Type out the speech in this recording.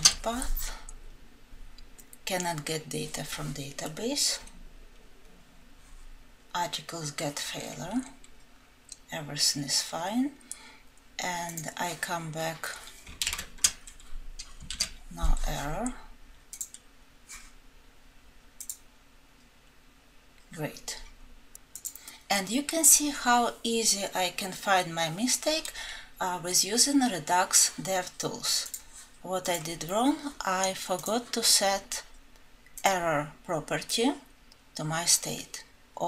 path, cannot get data from database, articles get failure, everything is fine, and I come back, no error. Great. And you can see how easy I can find my mistake with using Redux DevTools. What I did wrong, I forgot to set error property to my state.